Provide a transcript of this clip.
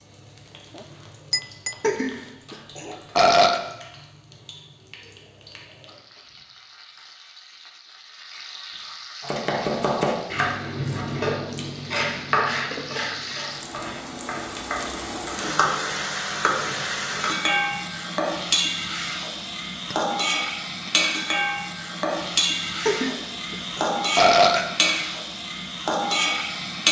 (no speech)